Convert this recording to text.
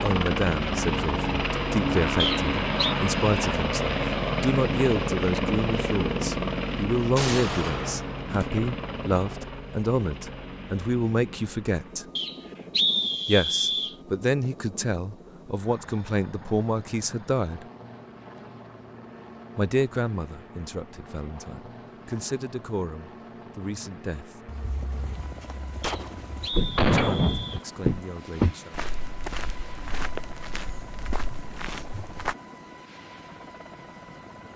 "Oh, madame," said Georgette, deeply affected, in spite of himself, "do not yield to those gloomy thoughts. You will long live with us, happy, loved, and honored, and we will make you forget." Yes, but then he could tell of what complaint the poor Marquise had died. "My dear grandmother," interrupted Valentine, "consider decorum, the recent death." "Child," exclaimed the old lady sharply.